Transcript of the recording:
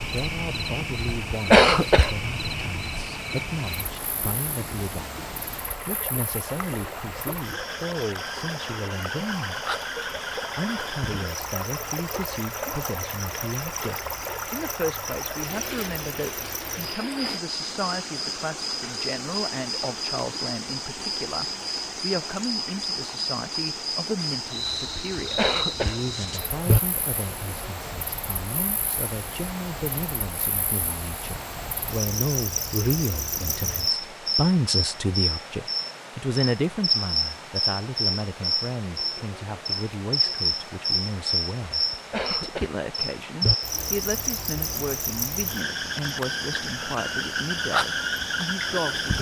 There are bodily wants of chance acknowledged by everyone, which necessarily precede all sensual enjoyment, and carry us directly to seek possession of the object. In the first place, we have to remember that in coming into the society of the classics in general, and of Charles Lamb in particular, we are coming into the society of the mental superior. These and 1,000 other instances are marks of a general benevolence in human nature, where no real interest binds us to the object. It was in a different manner that our little American friend came to have the ruddy waistcoat which we know so well. On a particular occasion, he had left his men at work in the vineyard and was resting quietly at midday, and his dog